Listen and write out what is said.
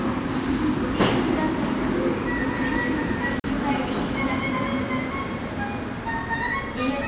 (no speech)